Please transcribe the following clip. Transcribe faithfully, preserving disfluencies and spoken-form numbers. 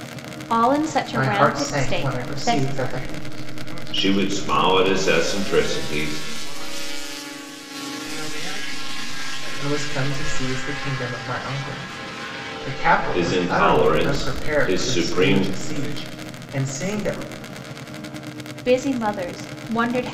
all in such a romantic state that she would smile at his eccentricities. I was come to seize the kingdom of my uncle. The capital his intolerance, his supreme siege, and seeing that busy mothers wondered